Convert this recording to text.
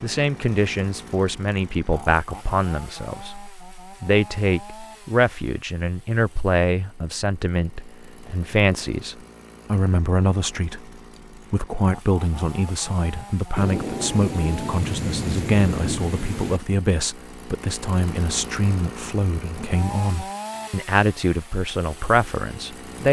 The same conditions force many people back upon themselves. They take refuge in an interplay of sentiment and fancies. I remember another street, with quiet buildings on either side, and the panic that smote me into consciousness as again I saw the people of the abyss, but this time in a stream that flowed and came on. An attitude of personal preference.